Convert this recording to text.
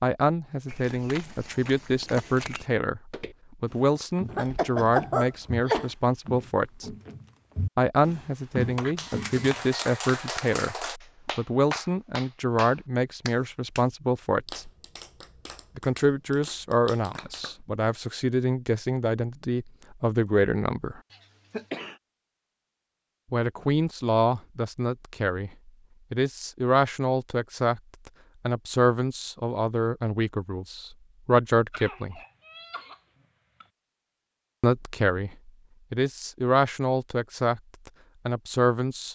I unhesitatingly attribute this effort to Taylor, but Wilson and Gerrard make Mears responsible for it. I unhesitatingly attribute this effort to Taylor, but Wilson and Gerrard make Mears responsible for it. The contributors are anonymous, but I have succeeded in guessing the identity of the greater number. Where the Queen's law does not carry, it is irrational to exact an observance of other and weaker rules. Rudyard Kipling. Not carry. It is irrational to exact an observance